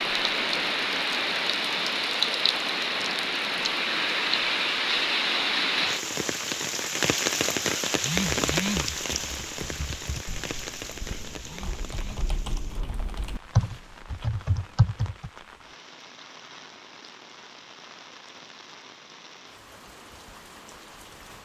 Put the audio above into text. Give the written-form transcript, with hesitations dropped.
(no speech)